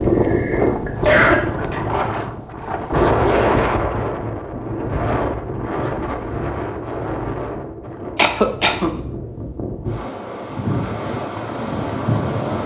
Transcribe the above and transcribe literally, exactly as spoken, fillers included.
(no speech)